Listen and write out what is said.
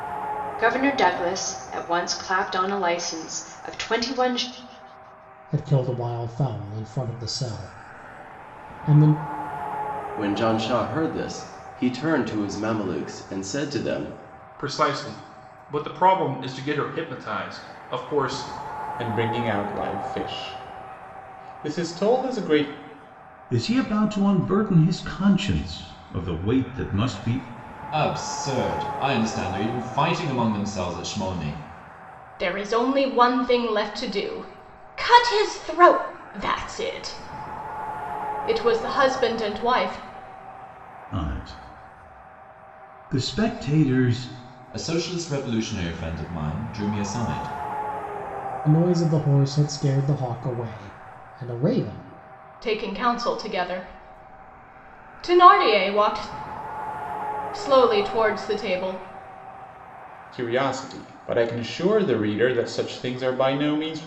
Governor Douglas at once clapped on a license of 21 had killed a wild fowl in front of the cell. And when Jan Shah heard this, he turned to his Mamelukes and said to them, "Precisely. But the problem is to get her hypnotized, of course, and bringing out live fish. This is told as a great... Is he about to unburden his conscience of the weight that must be... Absurd. I understand they're even fighting among themselves at Smolny. There is only one thing left to do. Cut his throat. That's it. It was the husband and wife. Right. The spectators... A socialist revolutionary friend of mine drew me aside. The noise of the horse had scared the hawk away, and a raven, taking counsel together. Thénardier walked slowly towards the table. Curiosity, but I can assure the reader that such things are by no means